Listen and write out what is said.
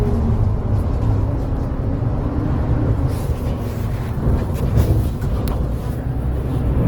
(no speech)